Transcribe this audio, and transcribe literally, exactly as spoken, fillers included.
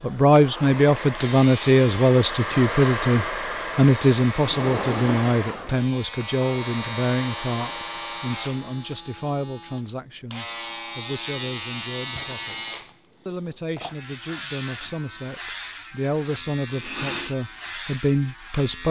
But bribes may be offered to vanity as well as to cupidity, and it is impossible to deny that Penn was cajoled into bearing a part in some unjustifiable transactions of which others enjoyed the profits. The limitation of the dukedom of Somerset, the elder son of the Protector, had been postponed